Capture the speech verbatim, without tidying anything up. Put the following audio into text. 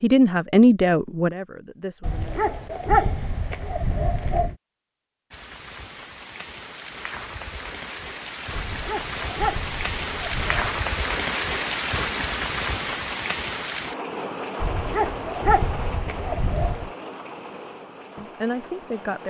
He didn't have any doubt whatever that this was a mistake. And I think they've got their